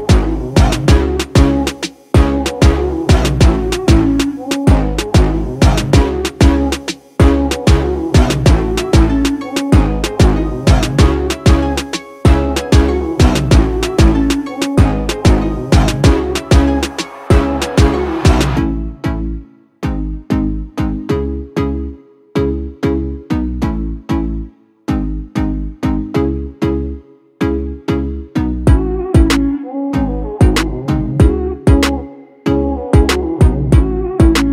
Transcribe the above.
(no speech)